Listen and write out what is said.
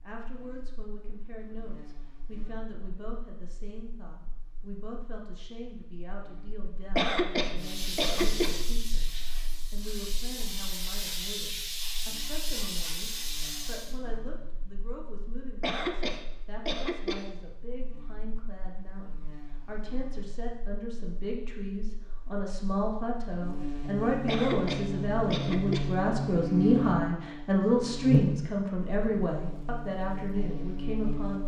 Afterwards, when we compared notes, we found that we both had the same thought. We both felt ashamed to be out to deal death against the teacher, and we were planning how we might have made it. I trusted him on it, but when I looked, the grove was moving fast. Back of us rises a big pine-clad mountain. Our tents are set under some big trees on a small plateau, and right below us is a valley in which grass grows knee-high and little streams come from every way. That afternoon, we came upon